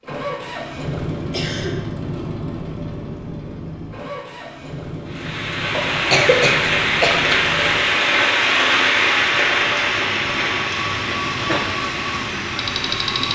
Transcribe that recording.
(no speech)